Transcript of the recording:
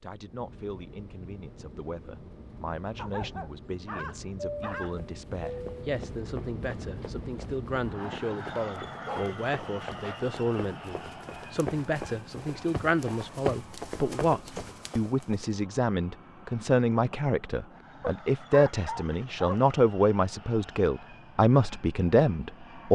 I did not feel the inconvenience of the weather. My imagination was busy in scenes of evil and despair. Yes, then something better, something still grander will surely follow. Or wherefore should they thus ornament me? Something better, something still grander must follow. But what? 2 witnesses examined concerning my character, and if their testimony shall not overweigh my supposed guilt, I must be condemned.